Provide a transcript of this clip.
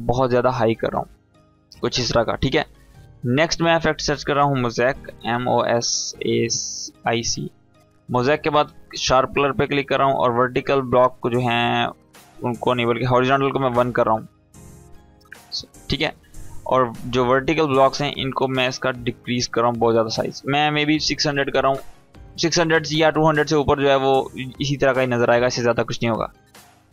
बहुत ज़्यादा हाई कर रहा हूँ, कुछ इस तरह का। ठीक है, नेक्स्ट मैं इफेक्ट सर्च कर रहा हूँ मोज़ैक, MOSAIC। मोज़ैक के बाद शार्प कलर पे क्लिक कर रहा हूँ और वर्टिकल ब्लॉक को जो हैं उनको नहीं बल्कि हॉरिजॉन्टल को मैं 1 कर रहा हूँ। ठीक है, और जो वर्टिकल ब्लॉक्स हैं इनको मैं इसका डिक्रीज कर रहा हूँ बहुत ज़्यादा साइज। मैं मे बी 600 कर रहा हूँ, 600 या 200 से ऊपर जो है वो इसी तरह का ही नज़र आएगा, इससे ज़्यादा कुछ नहीं होगा।